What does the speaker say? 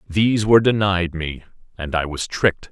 These were denied me, and I was tricked.